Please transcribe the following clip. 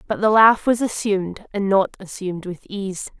But the laugh was assumed, and not assumed with ease.